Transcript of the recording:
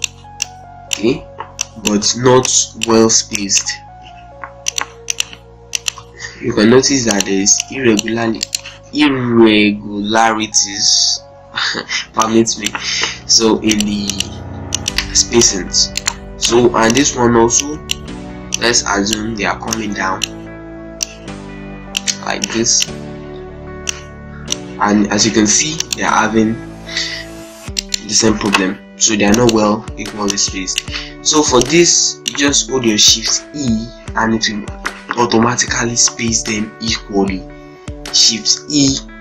okay, but not well spaced. You can notice that there is irregularities permit me, so in the spacings. So, and this one also, let's assume they are coming down like this, and as you can see, they are having the same problem, so they are not well equally spaced. So for this, you just hold your Shift E and it will automatically space them equally. Shift E